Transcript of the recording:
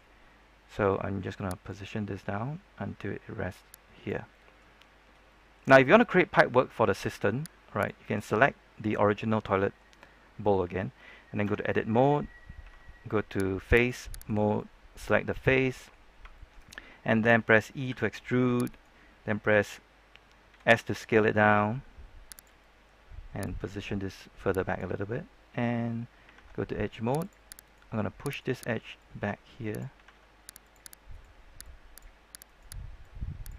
So I'm just going to position this down until it rests here. Now if you want to create pipework for the cistern, right, you can select the original toilet bowl again, and then go to edit mode, go to face mode, select the face, and then press E to extrude, then press S to scale it down, and position this further back a little bit, and go to edge mode. I'm going to push this edge back here,